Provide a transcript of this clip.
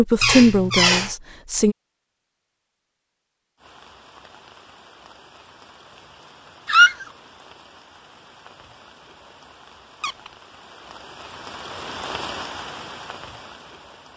group of timbrel girls sing.